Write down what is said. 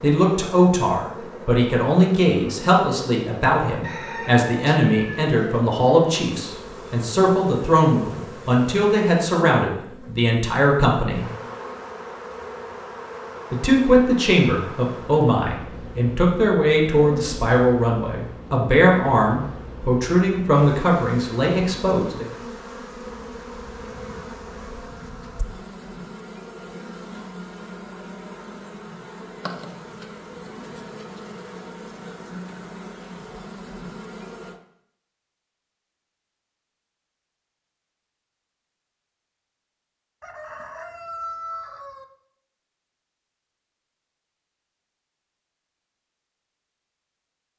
He looked to Otar, but he could only gaze helplessly about him as the enemy entered from the Hall of Chiefs and circled the throne room until they had surrounded the entire company. The two quit the chamber of Omai and took their way toward the spiral runway. A bare arm, protruding from the coverings, lay exposed.